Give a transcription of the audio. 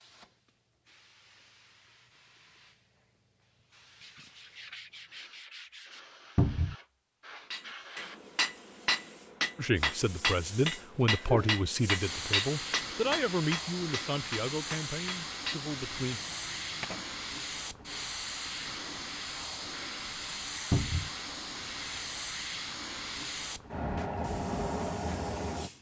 said the president, when the party was seated at the table. "Did I ever meet you in the Santiago campaign? Civil between..."